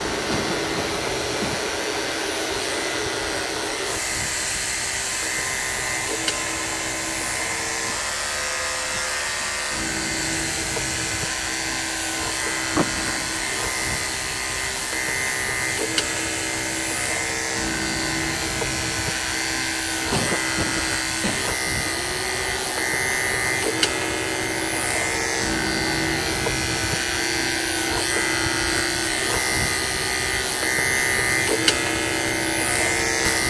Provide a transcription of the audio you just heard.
(no speech)